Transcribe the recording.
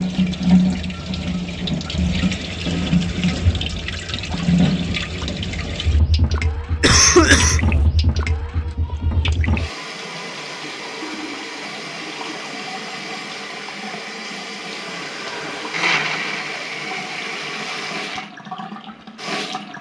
(no speech)